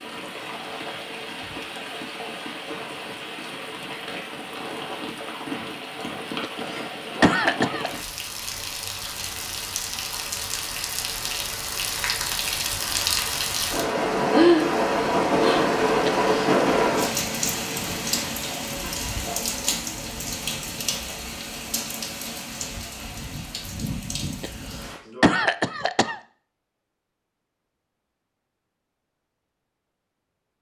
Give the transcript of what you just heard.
(no speech)